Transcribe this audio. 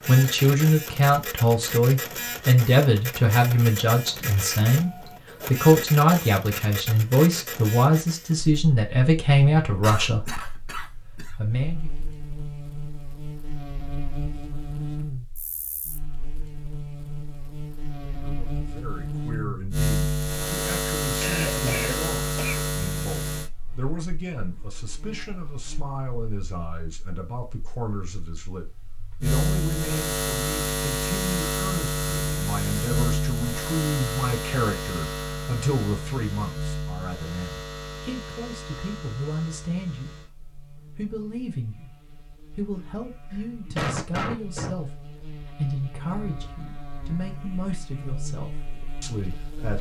when the children of Count Tolstoy endeavoured to have him adjudged insane, the court denied the application and voiced the wisest decision that ever came out of Russia. A man very queer indeed. There was again a suspicion of a smile in his eyes and about the corners of his lip. It only remains for me to continue earnestly my endeavors to retrieve my character until the 3 months are at an end. Keep close to people who understand you, who believe in you, who will help you to discover yourself and encourage you to make the most of yourself. At